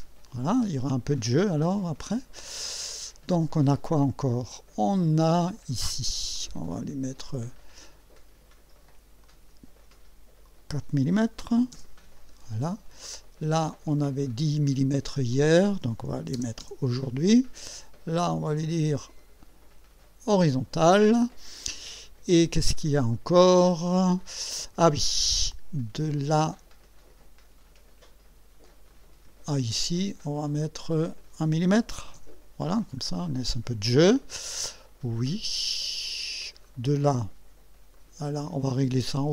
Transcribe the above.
Voilà, il y aura un peu de jeu alors après. Donc on a quoi encore? On a ici, on va lui mettre 4 mm. Voilà. Là on avait 10 mm hier, donc on va les mettre aujourd'hui. Là on va lui dire horizontal. Et qu'est-ce qu'il y a encore? Ah oui, de là à ici, on va mettre 1 mm. Voilà, comme ça, on laisse un peu de jeu. Oui. De là à là, on va régler ça en